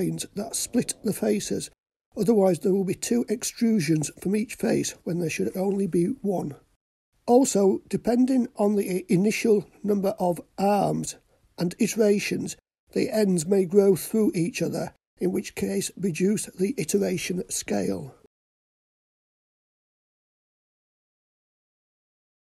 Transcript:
lines that split the faces. Otherwise there will be 2 extrusions from each face when there should only be 1. Also, depending on the initial number of arms and iterations, the ends may grow through each other, in which case reduce the iteration scale.